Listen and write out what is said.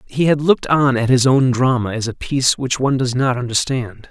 He had looked on at his own drama as a piece which one does not understand.